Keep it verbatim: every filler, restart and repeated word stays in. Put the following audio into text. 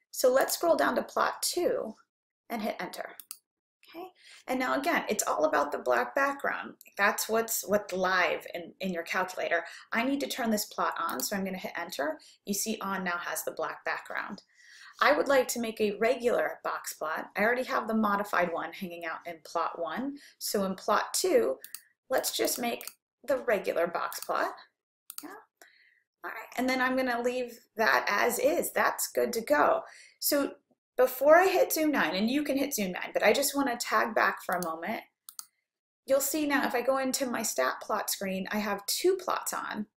So let's scroll down to plot two and hit enter. Okay, and now again, it's all about the black background. That's what's what's live in, in your calculator. I need to turn this plot on, so I'm going to hit enter. You see on now has the black background. I would like to make a regular box plot. I already have the modified one hanging out in plot one. So in plot two, let's just make the regular box plot. Yeah. All right, and then I'm going to leave that as is. That's good to go. So before I hit zoom nine, and you can hit zoom nine, but I just want to tag back for a moment. You'll see now if I go into my stat plot screen, I have two plots on.